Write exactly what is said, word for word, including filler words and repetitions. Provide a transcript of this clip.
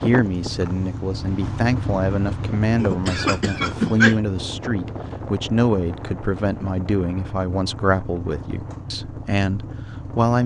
Hear me, said Nicholas, and be thankful I have enough command over myself not to fling you into the street, which no aid could prevent my doing if I once grappled with you. And, while I